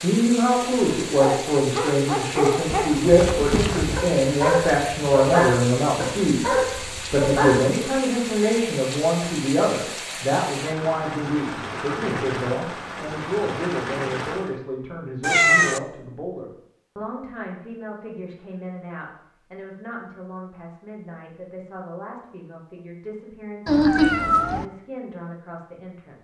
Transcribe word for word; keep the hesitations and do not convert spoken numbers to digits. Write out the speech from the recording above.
Meeting Hopwood was for the strangers chosen to be with or interested in one faction or another in the Mountain Keys, but to give any kind of information of one to the other, that was unwise indeed. This is Israel, and the girl did it very laboriously turned his ear up to the boulder. A long time female figures came in and out, and it was not until long past midnight that they saw the last female figure disappear into the skin drawn across the entrance.